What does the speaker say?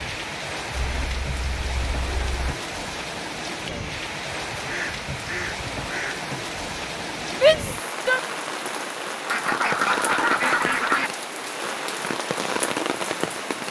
(no speech)